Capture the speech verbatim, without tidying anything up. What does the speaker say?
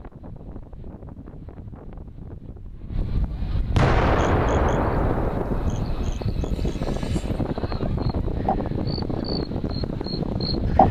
(no speech)